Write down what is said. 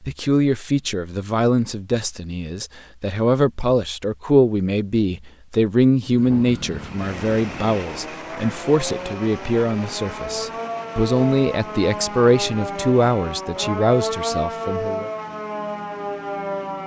peculiar feature of the violence of destiny is, that however polished or cool we may be, they wring human nature from our very bowels, and force it to reappear on the surface. It was only at the expiration of 2 hours that she roused herself from her